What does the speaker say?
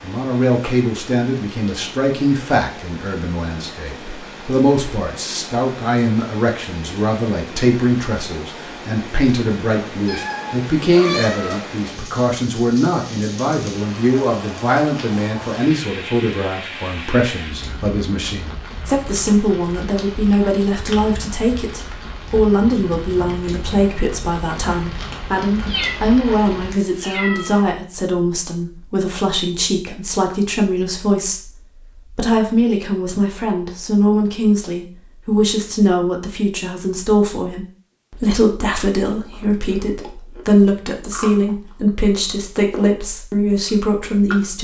Monorail cable standard became a striking fact in urban landscape. For the most part, stout iron erections were rather like tapering trestles and painted a bright bluish. It became evident these precautions were not inadvisable in view of the violent demand for any sort of photographs or impressions of his machine. Except the simple one that there would be nobody left alive to take it. All London will be lying in the plague pits by that time. Madam, I am aware my visits are undesired, said Ormiston, with a flushing cheek and slightly tremulous voice. But I have merely come with my friend, Sir Norman Kingsley, who wishes to know what the future has in store for him. Little daffodil, he repeated, then looked at the ceiling and pinched his thick lips as she brought from the east